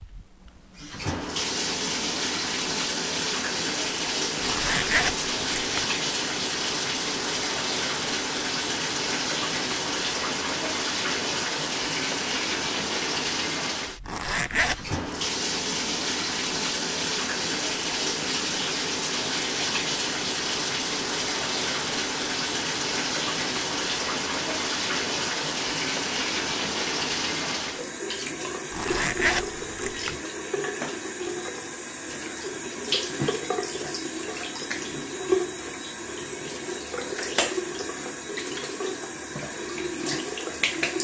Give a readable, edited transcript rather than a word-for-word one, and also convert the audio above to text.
(no speech)